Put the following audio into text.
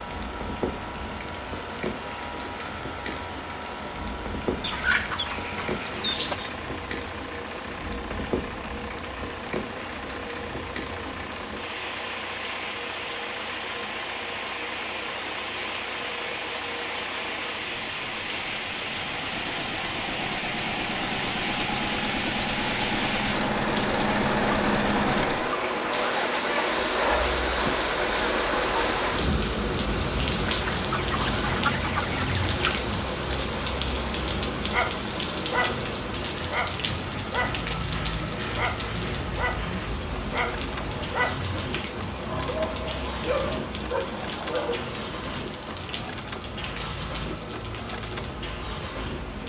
(no speech)